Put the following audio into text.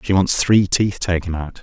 She wants 3 teeth taken out.